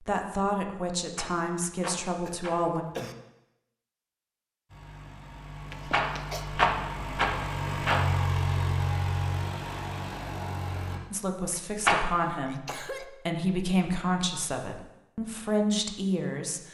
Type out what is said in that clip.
that thought at which at times gives trouble to all women. His look was fixed upon him, and he became conscious of it. Fringed ears,